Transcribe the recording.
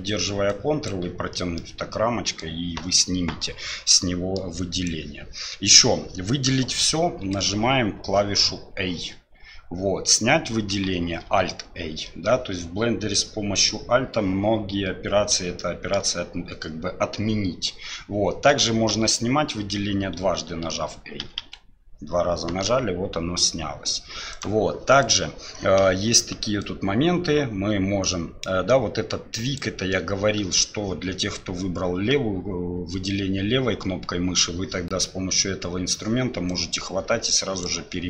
Удерживая Ctrl, вы протянуть так рамочкой, и вы снимете с него выделение. Еще выделить все, нажимаем клавишу A. Вот, снять выделение Alt-A, да, то есть в блендере с помощью Alt многие операции, это операция как бы отменить. Вот, также можно снимать выделение дважды нажав A. 2 раза нажали, вот оно снялось. Вот, также есть такие тут моменты, мы можем, да, вот этот твик, это я говорил, что для тех, кто выбрал выделение левой кнопкой мыши, вы тогда с помощью этого инструмента можете хватать и сразу же перемещать